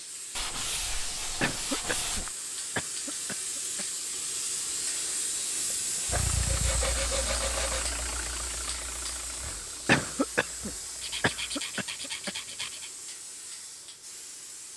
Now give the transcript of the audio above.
(no speech)